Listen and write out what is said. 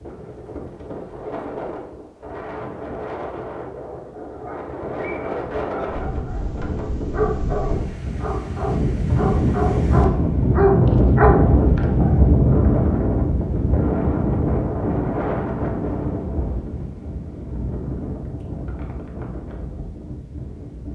(no speech)